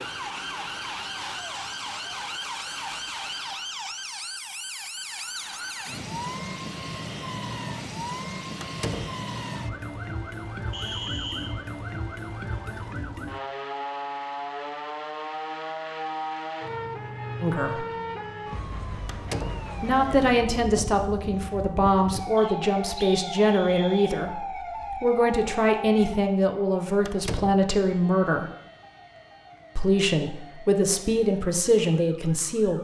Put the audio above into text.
Not that I intend to stop looking for the bombs or the jump space generator either. We're going to try anything that will avert this planetary murder. Depletion, with the speed and precision they had concealed